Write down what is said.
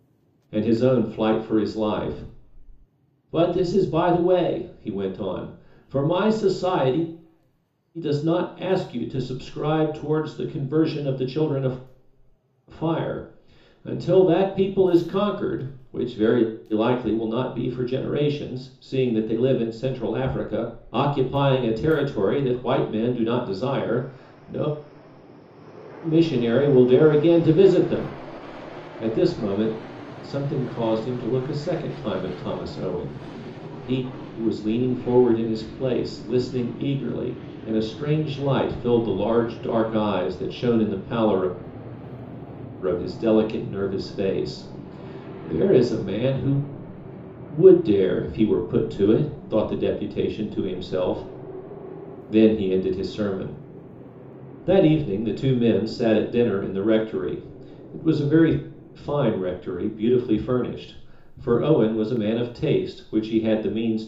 and his own flight for his life. "But this is by the way," he went on, "for my society does not ask you to subscribe towards the conversion of the children of fire. Until that people is conquered, which very likely will not be for generations, seeing that they live in Central Africa, occupying a territory that white men do not desire, no missionary will dare again to visit them." At this moment, something caused him to look a second time at Thomas Owen. He was leaning forward in his place, listening eagerly, and a strange light filled the large dark eyes that shone in the pallor of his delicate, nervous face. "There is a man who would dare if he were put to it," thought the deputation to himself. Then he ended his sermon. That evening the two men sat at dinner in the rectory. It was a very fine rectory, beautifully furnished, for Owen was a man of taste, which he had the means